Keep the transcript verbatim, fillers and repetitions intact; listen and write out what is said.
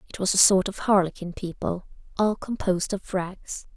It was a sort of harlequin people, all composed of rags.